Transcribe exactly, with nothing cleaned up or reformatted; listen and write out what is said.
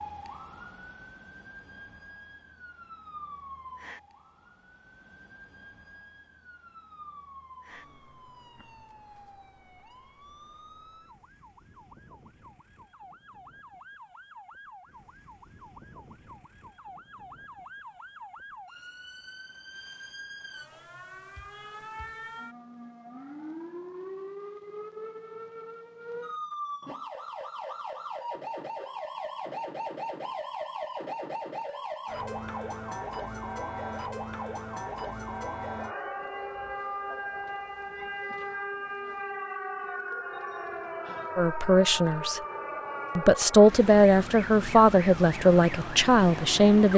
Her parishioners, but stole to bed after her father had left her like a child ashamed of